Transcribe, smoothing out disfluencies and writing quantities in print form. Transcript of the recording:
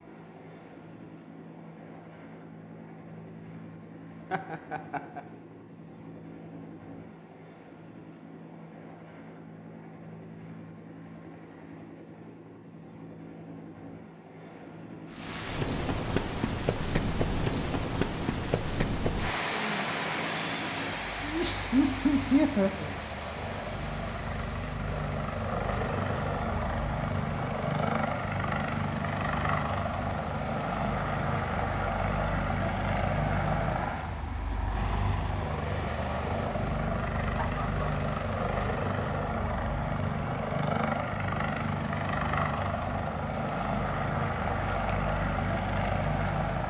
(no speech)